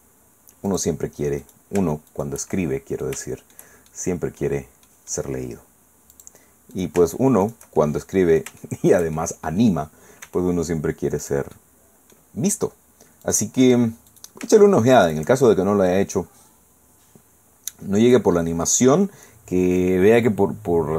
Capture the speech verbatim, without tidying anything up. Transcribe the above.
uno siempre quiere, uno cuando escribe, quiero decir, siempre quiere ser leído. Y pues uno cuando escribe y además anima, pues uno siempre quiere ser visto. Así que échale una ojeada, en el caso de que no lo haya hecho. No llegue por la animación, que vea que por, por